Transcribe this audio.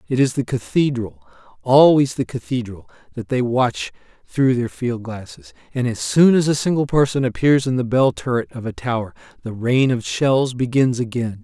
It is the cathedral, always the cathedral, that they watch through their field glasses. And as soon as a single person appears in the bell turret of a tower, the rain of shells begins again.